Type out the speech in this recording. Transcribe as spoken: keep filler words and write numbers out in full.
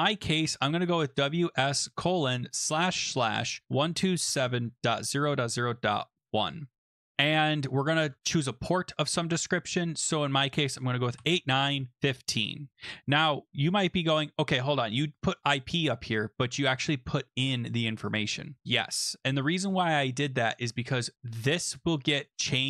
my case, I'm going to go with W S colon slash slash one two seven dot zero dot zero dot one. And we're going to choose a port of some description. So in my case, I'm going to go with eight nine fifteen. Now, you might be going, okay, hold on. You put I P up here, but you actually put in the information. Yes. And the reason why I did that is because this will get changed